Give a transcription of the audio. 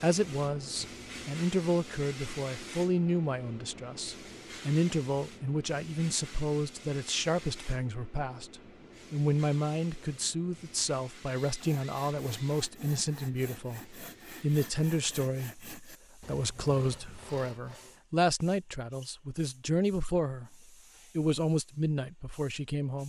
As it was, an interval occurred before I fully knew my own distress, an interval in which I even supposed that its sharpest pangs were past, and when my mind could soothe itself by resting on all that was most innocent and beautiful, in the tender story that was closed forever. Last night, Traddles, with this journey before her, it was almost midnight before she came home.